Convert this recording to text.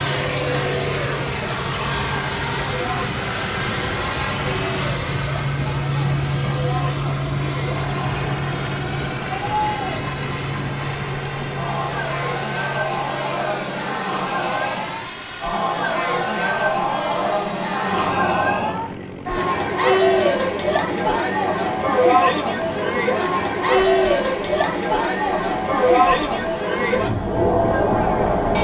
(no speech)